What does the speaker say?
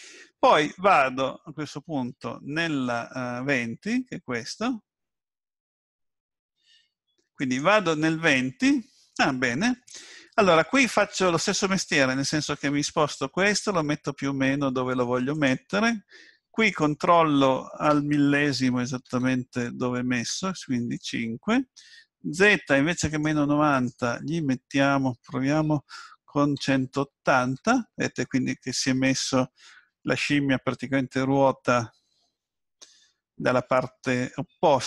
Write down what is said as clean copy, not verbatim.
Poi vado a questo punto nel 20, che è questo. Quindi vado nel 20. Ah, bene. Allora, qui faccio lo stesso mestiere, nel senso che mi sposto questo, lo metto più o meno dove lo voglio mettere. Qui controllo al millesimo esattamente dove è messo, quindi 5. Z invece che meno 90 gli mettiamo, proviamo con 180, vedete quindi che si è messo la scimmia praticamente ruota dalla parte opposta.